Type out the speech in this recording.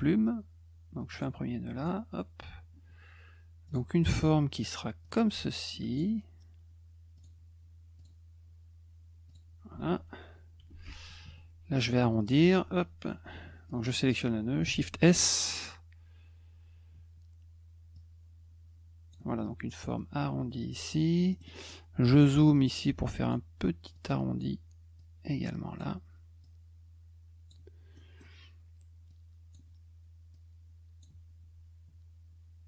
plume. Donc je fais un premier nœud là, hop. Donc une forme qui sera comme ceci. Voilà. Là je vais arrondir, hop. Donc je sélectionne un nœud, Shift S. Voilà, donc une forme arrondie ici. Je zoome ici pour faire un petit arrondi également là.